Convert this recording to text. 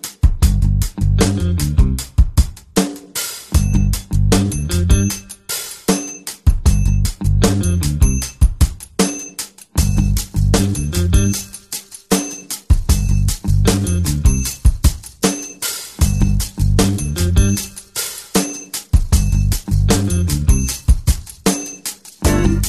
(no speech)